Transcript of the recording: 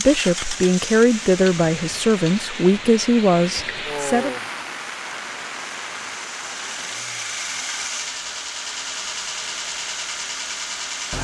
Bishop, being carried thither by his servants, weak as he was, said of